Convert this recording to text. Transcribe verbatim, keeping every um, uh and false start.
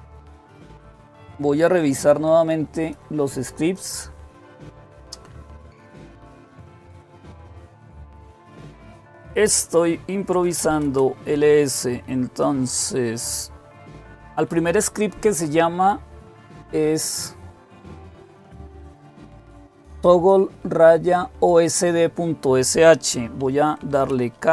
Voy a revisar nuevamente los scripts. Estoy improvisando ls, entonces al primer script que se llama es toggle raya osd.sh. Voy a darle